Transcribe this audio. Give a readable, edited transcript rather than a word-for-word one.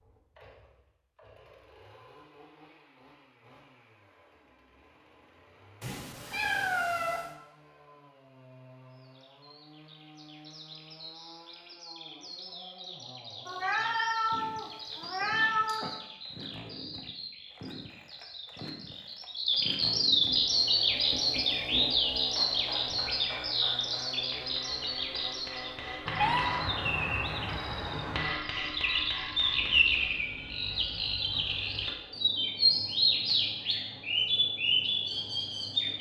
(no speech)